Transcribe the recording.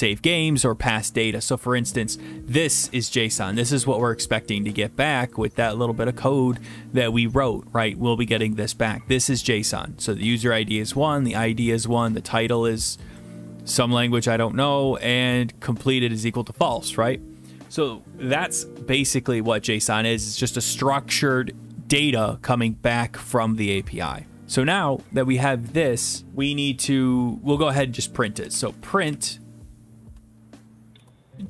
save games or pass data. So for instance, this is JSON. This is what we're expecting to get back with that little bit of code that we wrote, right? We'll be getting this back. This is JSON. So the user ID is 1, the ID is 1, the title is some language I don't know, and completed is equal to false, right? So that's basically what JSON is. It's just a structured data coming back from the API. So now that we have this, we'll go ahead and just print it. So print